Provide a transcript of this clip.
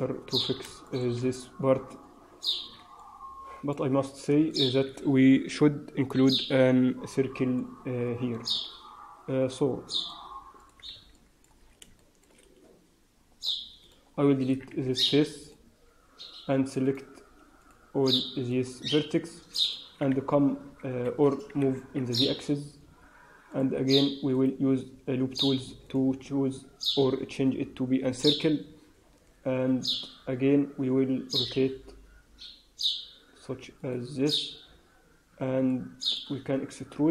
to fix this part, but I must say that we should include an circle here. So I will delete this face and select all these vertices and come or move in the z-axis, and again we will use loop tools to choose or change it to be a circle, and again we will rotate such as this, and we can extrude